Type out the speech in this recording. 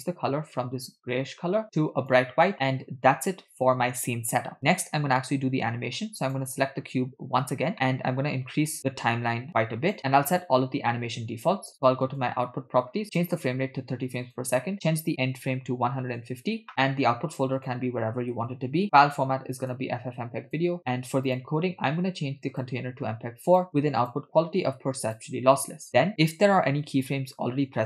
the color from this grayish color to a bright white, and that's it for my scene setup. Next, I'm going to actually do the animation. So I'm going to select the cube once again, and I'm going to increase the timeline quite a bit, and I'll set all of the animation defaults. So I'll go to my output properties, change the frame rate to 30 frames per second, change the end frame to 150, and the output folder can be wherever you want it to be. File format is going to be FFmpeg video, and for the encoding, I'm going to change the container to MPEG-4 with an output quality of perceptually lossless. Then, if there are any keyframes already present